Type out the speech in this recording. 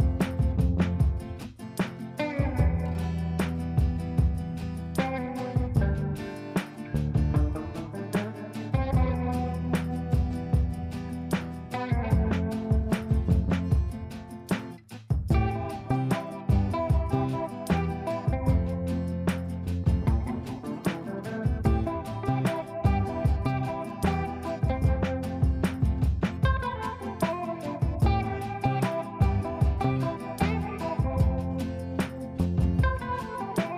(no speech)